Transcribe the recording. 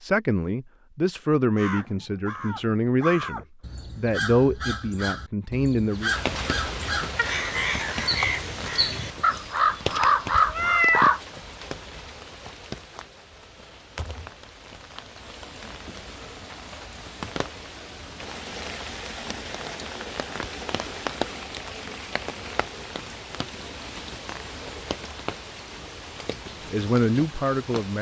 Secondly, this further may be considered concerning relation, that though it be not contained in the is when a new particle of matter